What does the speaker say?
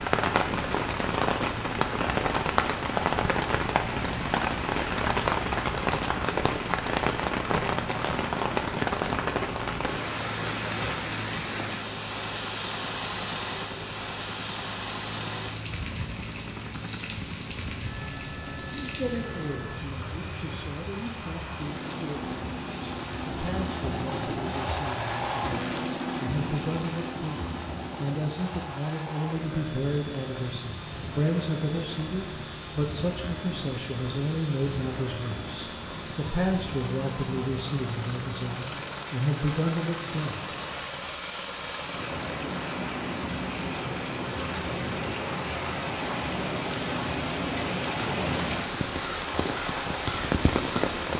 Getting old to reach a certain profitability. The past was one that existed long ago. It has begun to look flat, and as if it wanted only to be buried out of our sight. Friends have interceded, but such intercession has only made matters worse. The past was rapidly receding in our desire, and had begun to look flat.